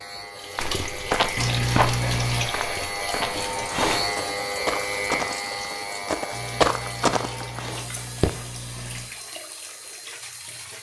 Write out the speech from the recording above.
(no speech)